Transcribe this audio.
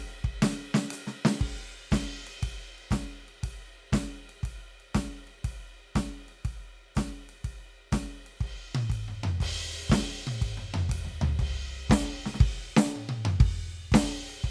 (no speech)